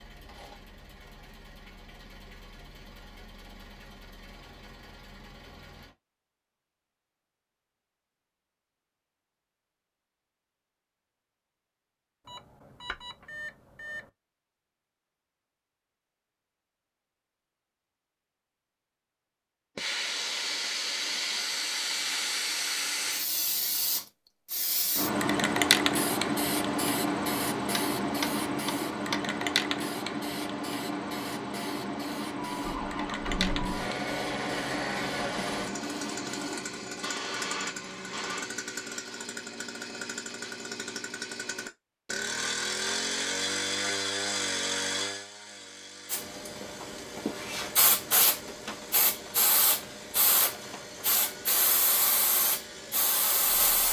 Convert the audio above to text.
(no speech)